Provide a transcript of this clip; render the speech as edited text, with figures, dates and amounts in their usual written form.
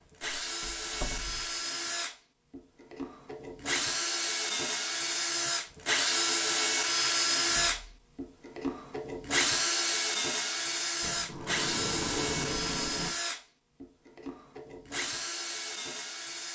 (no speech)